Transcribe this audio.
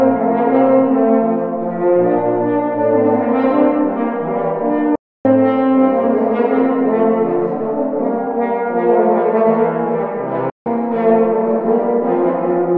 (no speech)